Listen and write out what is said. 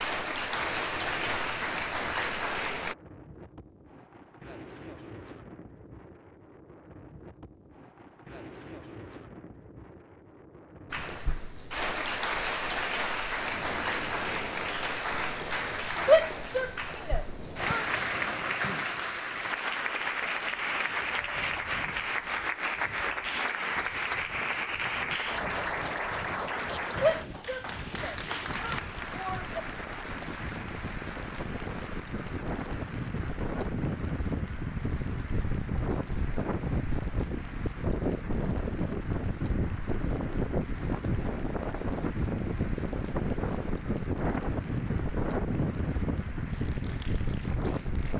(no speech)